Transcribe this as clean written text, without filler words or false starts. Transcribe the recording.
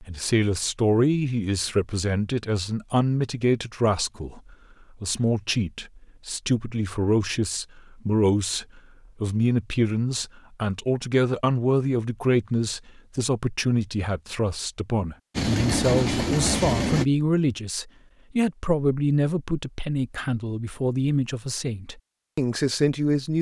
In the sailor's story, he is represented as an unmitigated rascal, a small cheat, stupidly ferocious, morose, of mean appearance, and altogether unworthy of the greatness this opportunity had thrust upon. He himself was far from being religious. He had probably never put a penny candle before the image of a saint. King has sent you his news.